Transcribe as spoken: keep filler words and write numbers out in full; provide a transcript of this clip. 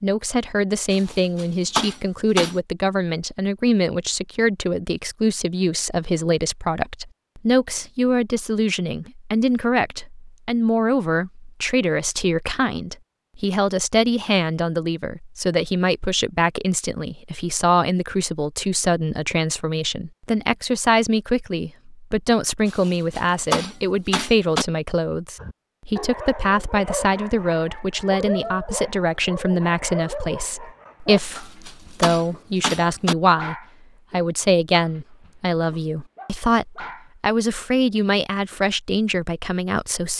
Noakes had heard the same thing when his chief concluded with the government an agreement which secured to it the exclusive use of his latest product. Noakes, you are disillusioning, and incorrect, and moreover, traitorous to your kind. He held a steady hand on the lever, so that he might push it back instantly if he saw in the crucible too sudden a transformation. Then exorcise me quickly, but don't sprinkle me with acid, it would be fatal to my clothes. He took the path by the side of the road which led in the opposite direction from the Maxineff place. If, though, you should ask me why, I would say again, I love you. I thought, I was afraid you might add fresh danger by coming out so soon.